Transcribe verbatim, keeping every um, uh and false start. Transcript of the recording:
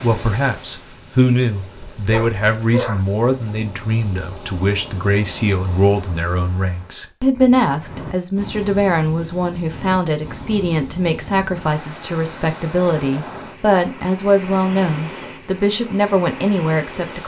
Well, perhaps, who knew, they would have reason more than they'd dreamed of to wish the Grey Seal enrolled in their own ranks. It had been asked, as Mister de Baron was one who found it expedient to make sacrifices to respectability, but, as was well known, the bishop never went anywhere except to